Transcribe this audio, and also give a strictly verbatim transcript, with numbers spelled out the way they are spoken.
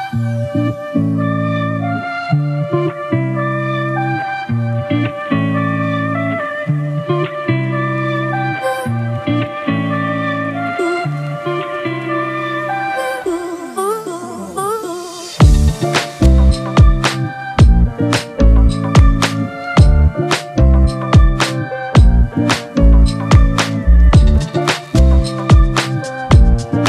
(no speech)